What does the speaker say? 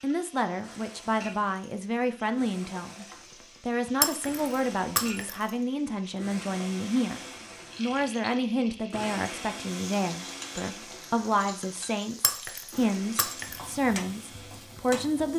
In this letter, which, by the by, is very friendly in tone, there is not a single word about Jews having the intention of joining me here, nor is there any hint that they are expecting me there, of lives of saints, hymns, sermons, portions of the